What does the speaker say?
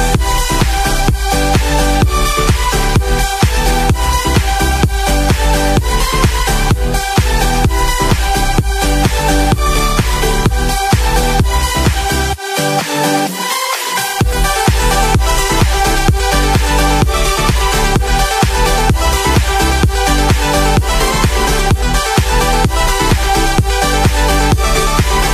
(no speech)